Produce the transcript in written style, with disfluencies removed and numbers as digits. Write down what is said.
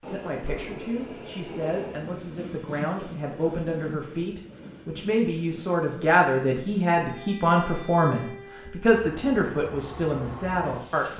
Sent my picture to, she says, and looks as if the ground had opened under her feet, which maybe you sort of gather that he had to keep on performing, because the tenderfoot was still in the saddle.